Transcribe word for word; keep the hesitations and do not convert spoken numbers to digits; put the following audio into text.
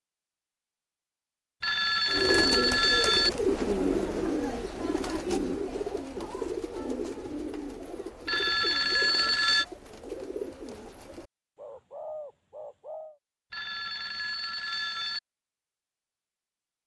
(no speech)